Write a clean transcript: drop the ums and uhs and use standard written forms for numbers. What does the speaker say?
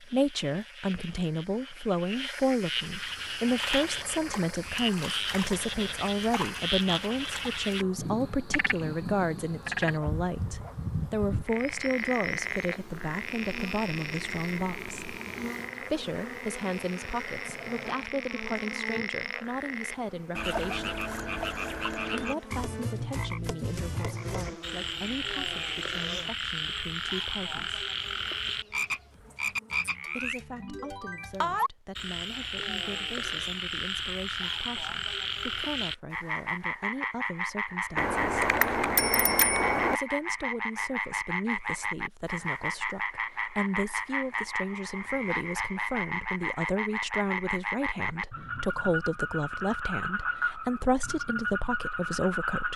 Nature, uncontainable, flowing, forelooking, in the first sentiment of kindness anticipates already a benevolence which shall lose all particular regards in its general light. There were 4 steel drawers fitted at the back and at the bottom of the strong box. Fisher, his hands in his pockets, looked after the departing stranger, nodding his head in reprobation. And what fastens attention in the intercourse of life, like any passage between affection between 2 parties? It is a fact often observed that men have written good verses under the inspiration of passion, who cannot write well under any other circumstances. It was against a wooden surface beneath the sleeve that his knuckles struck, and this view of the stranger's infirmity was confirmed when the other reached round with his right hand, took hold of the gloved left hand, and thrust it into the pocket of his overcoat.